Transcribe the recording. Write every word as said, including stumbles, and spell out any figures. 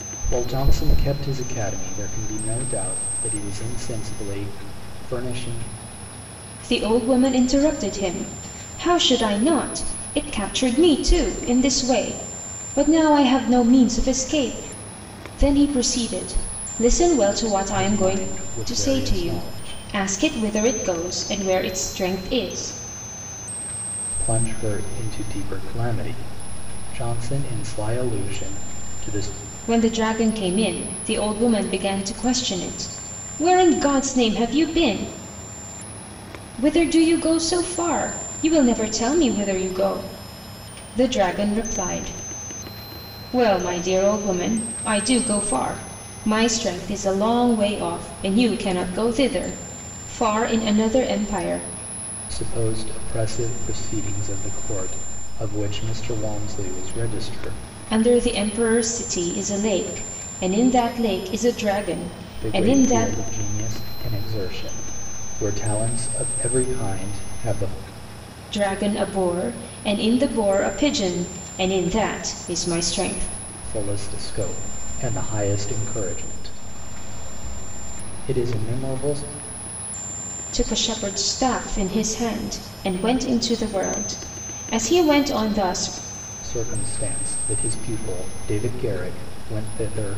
While Johnson kept his academy, there can be no doubt that he was insensibly furnishing... The old woman interrupted him. How should I not? It captured me too, in this way. But now I have no means of escape. Then he proceeded. Listen well to what I am going to say to you. Ask it whither it goes and where its strength is. Plunge her into deeper calamity. Johnson in sly allusion to this. When the dragon came in, the old woman began to question it. Where in God's name have you been? Whither do you go so far? You will never tell me whither you go. The dragon replied, Well, my dear old woman, I do go far. My strength is a long way off, and you cannot go thither. Far in another empire. Supposed oppressive proceedings of the court, of which Mister Walmsley was register. Under the emperor's city is a lake, and in that lake is a dragon, the and in that of genius and exertion, where talents of every kind have the dragon a boar, and in the boar a pigeon, and in that is my strength. Fullest scope, and the highest encouragement. It is innumerable. Took a shepherd's staff in his hand, and went into the world. As he went on thus, circumstance that his pupil, David Garrick, went thither